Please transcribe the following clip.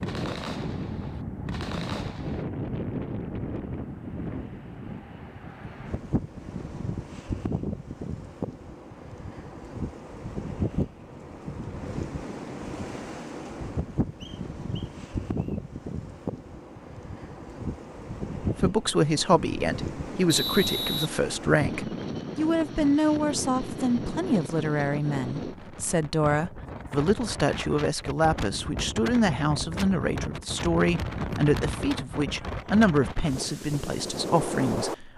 For books were his hobby, and he was a critic of the first rank. You would have been no worse off than plenty of literary men, said Dora. The little statue of Aesculapius, which stood in the house of the narrator of the story, and at the feet of which a number of pence had been placed as offerings,